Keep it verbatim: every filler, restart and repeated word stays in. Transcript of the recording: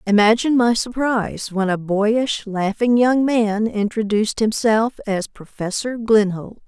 Imagine my surprise when a boyish, laughing young man introduced himself as Professor Glenholdt.